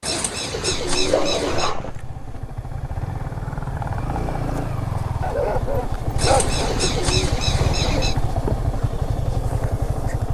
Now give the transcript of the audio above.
(no speech)